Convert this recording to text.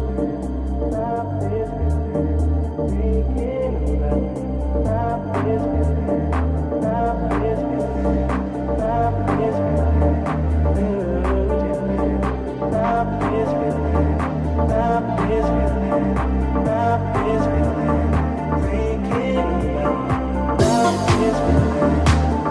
(no speech)